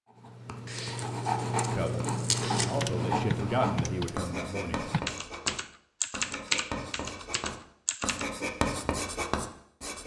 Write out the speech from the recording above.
Also, she had forgotten that he would come that morning.